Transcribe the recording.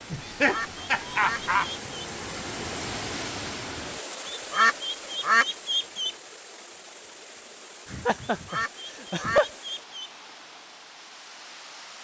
(no speech)